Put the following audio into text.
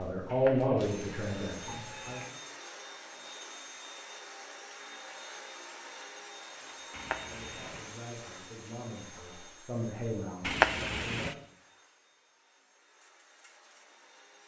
all know the transaction. Exactly. Big moment for some of the hay rounds.